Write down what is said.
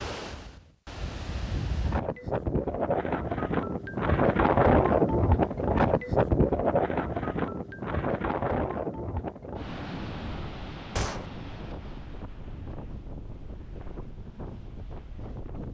(no speech)